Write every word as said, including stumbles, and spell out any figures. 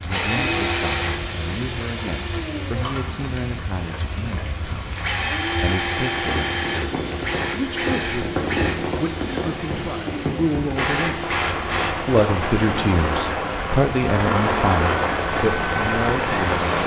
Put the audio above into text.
The band was signed to News Again, where he had seen her in college and acting, and he spoke for her and said, "Which country would ever contrive to rule all the rest?" Blood and bitter tears, partly evident fire, but more like words